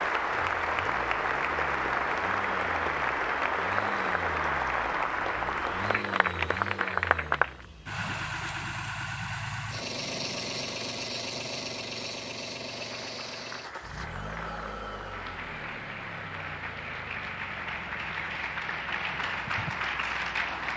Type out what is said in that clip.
(no speech)